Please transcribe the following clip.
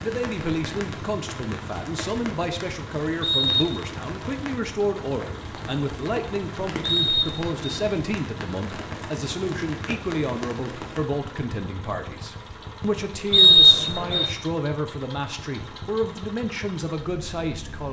The Daily policeman, Constable McFadden, summoned by Special Courier from Boomerstown, quickly restored order, and with lightning promptitude proposed the 17th of the month as a solution equally honourable for both contending parties. Much a tear and a smile strove ever for the mastery, were of the dimensions of a good-sized cull.